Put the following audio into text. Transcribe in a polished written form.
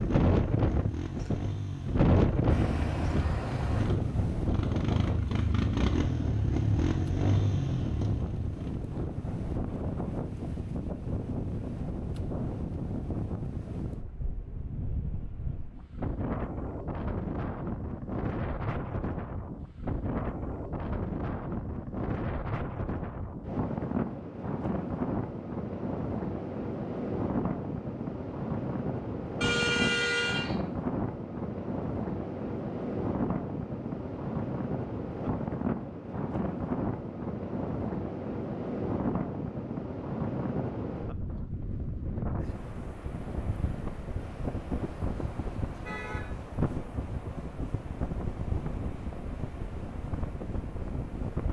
(no speech)